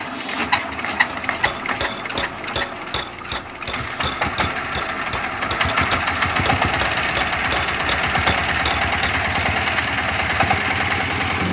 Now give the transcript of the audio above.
(no speech)